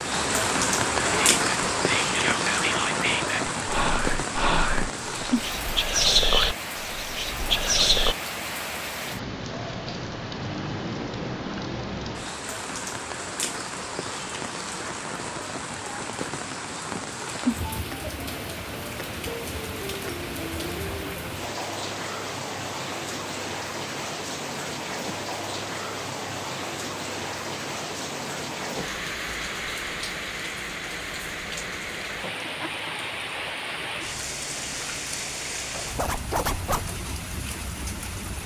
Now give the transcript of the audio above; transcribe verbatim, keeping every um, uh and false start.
(no speech)